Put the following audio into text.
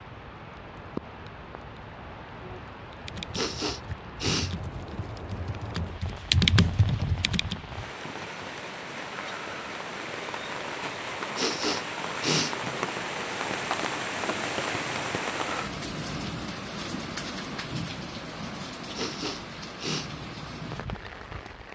(no speech)